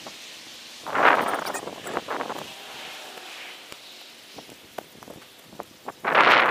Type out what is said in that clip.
(no speech)